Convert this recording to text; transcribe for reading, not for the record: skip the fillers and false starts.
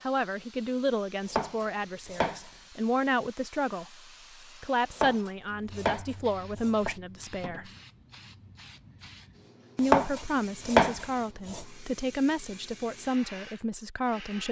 However, he could do little against his 4 adversaries, and, worn out with the struggle, collapsed suddenly on to the dusty floor with a motion of despair. He knew of her promise to Mrs. Carleton to take a message to Fort Sumter if Mrs. Carleton should